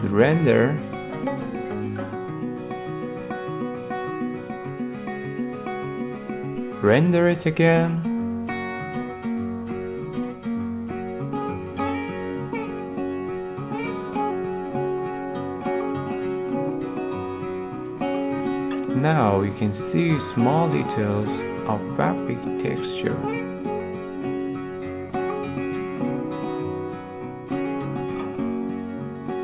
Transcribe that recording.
render it again. Now you can see small details of fabric texture.